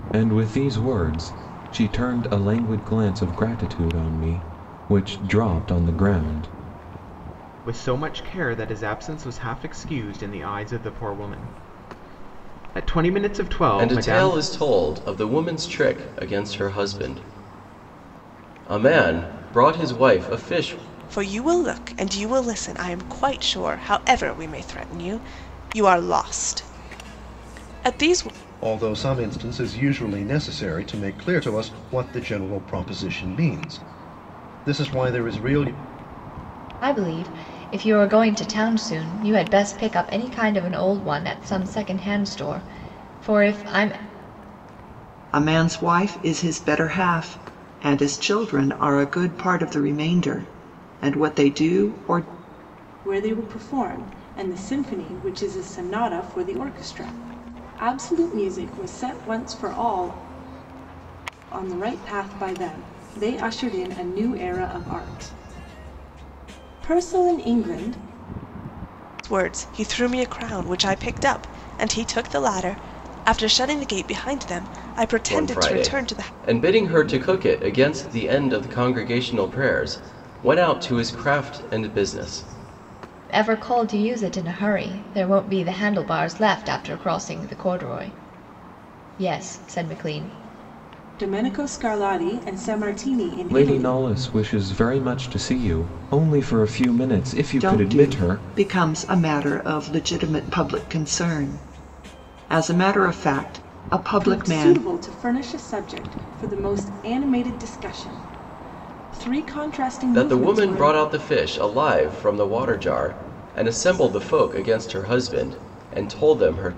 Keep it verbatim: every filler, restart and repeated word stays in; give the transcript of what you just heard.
And with these words she turned a languid glance of gratitude on me, which dropped on the ground. With so much care that his absence was half excused in the eyes of the poor woman. At twenty minutes of twelve, and a Madame... tale is told of the woman's trick against her husband. A man brought his wife a fish. For you will look, and you will listen, I am quite sure, however we may threaten you, you are lost. At these... Although some instance is usually necessary to make clear to us what the general proposition means. This is why there is real... I believe, if you are going to town soon, you had best pick up any kind of an old one at some second-hand store, for if I'm... A man's wife is his better half, and his children are a good part of the remainder, and what they do or... Where they will perform, and the symphony, which is a sonata for the orchestra. Absolute music was set once for all on the right path by them. They ushered in a new era of art. Purcell in England. Words, he threw me a crown, which I picked up, and he took the ladder. After shutting the gate behind them, I pretended to return to the... And bidding her to cook it against the end of the congregational prayers, went out to his craft and business. Ever called to use it in a hurry, there won't be the handlebars left after crossing the corduroy. Yes, said McLean. Domenico Scarlatti and Sammartini in Lady Italy. Knollys wishes very much to see you, only for a few minutes, if you Don't could admit her. Becomes a matter of legitimate public concern. As a matter of fact, a public man... suitable to furnish a subject for the most animated discussion. Three contrasting that the woman were... brought out the fish alive from the water jar, and assembled the folk against her husband, and told them her